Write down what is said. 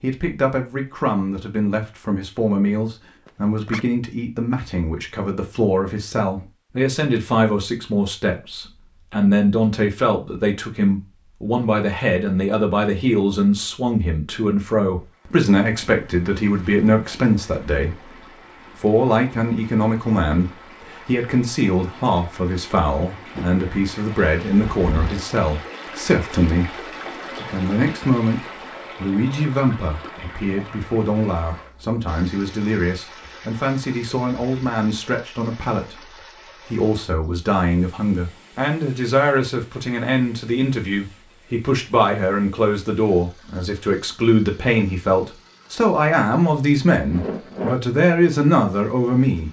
He had picked up every crumb that had been left from his former meals, and was beginning to eat the matting which covered the floor of his cell. They ascended 5 or 6 more steps, and then Dante felt that they took him one by the head and the other by the heels and swung him to and fro. The prisoner expected that he would be at no expense that day, for, like an economical man, he had concealed half of his fowl and a piece of the bread in the corner of his cell. Certainly. And the next moment, Luigi Vampa appeared before Danglars. Sometimes he was delirious, and fancied he saw an old man stretched on a pallet. He also was dying of hunger, and, desirous of putting an end to the interview, he pushed by her and closed the door, as if to exclude the pain he felt. "So I am of these men, but there is another over me,"